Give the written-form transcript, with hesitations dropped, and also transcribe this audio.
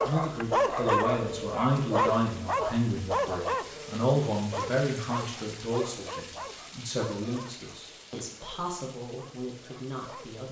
Another group of killer whales were idly dining on the penguin reef, and old ones were very harsh to dorsal fin, and several youngsters. It's possible we could not be other.